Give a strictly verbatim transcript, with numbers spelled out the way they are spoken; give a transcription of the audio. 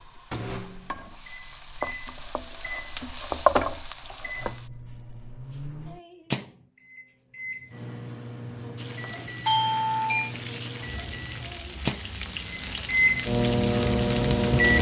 (no speech)